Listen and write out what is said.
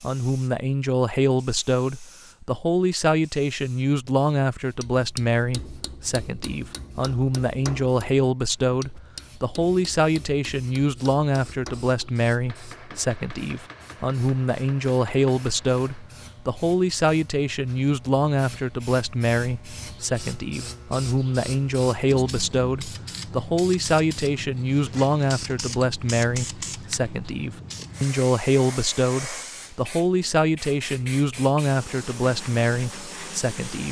on whom the angel hail bestowed, the holy salutation used long after to blessed Mary, second Eve, on whom the angel hail bestowed, the holy salutation used long after to blessed Mary, second Eve, on whom the angel hail bestowed, the holy salutation used long after to blessed Mary, second Eve, on whom the angel hail bestowed, the holy salutation used long after to blessed Mary, second Eve, angel hail bestowed, the holy salutation used long after to blessed Mary, second Eve.